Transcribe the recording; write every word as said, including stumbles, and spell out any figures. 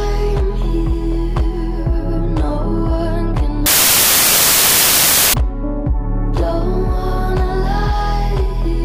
(no speech)